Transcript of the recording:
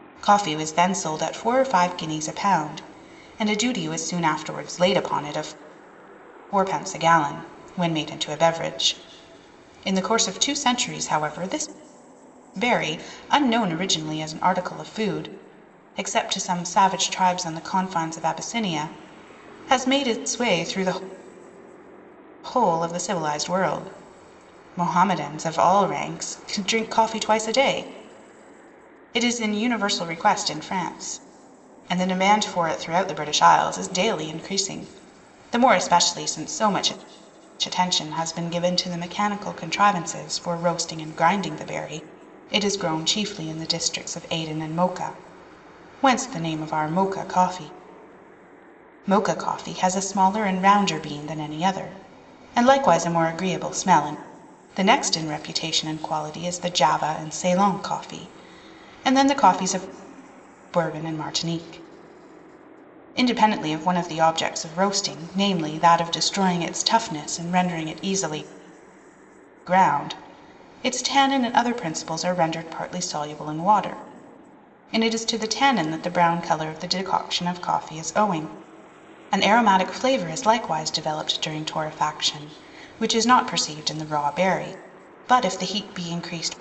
Coffee was then sold at 4 or 5 guineas a pound, and a duty was soon afterwards laid upon it of 4d. a gallon, when made into a beverage. In the course of 2 centuries, however, this berry, unknown originally as an article of food, except to some savage tribes on the confines of Abyssinia, has made its way through the whole of the civilized world. Mohammedans of all ranks drink coffee twice a day. It is in universal request in France, and the demand for it throughout the British Isles is daily increasing, the more especially since so much attention has been given to the mechanical contrivances for roasting and grinding the berry. It is grown chiefly in the districts of Aden and Mocha, whence the name of our Mocha coffee. Mocha coffee has a smaller and rounder bean than any other, and likewise a more agreeable smell. The next in reputation and quality is the Java and Ceylon coffee, and then the coffees of Bourbon and Martinique. Independently of one of the objects of roasting, namely that of destroying its toughness and rendering it easily ground, its tannin and other principles are rendered partly soluble in water, and it is to the tannin that the brown color of the decoction of coffee is owing. An aromatic flavor is likewise developed during torrefaction, which is not perceived in the raw berry, but if the heat be increased